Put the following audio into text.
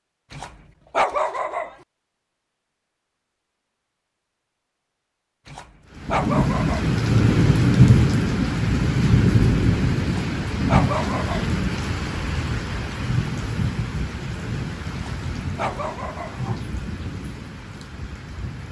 (no speech)